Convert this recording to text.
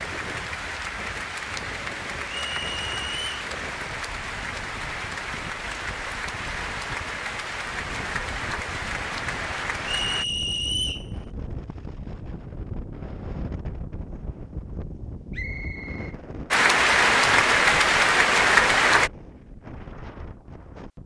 (no speech)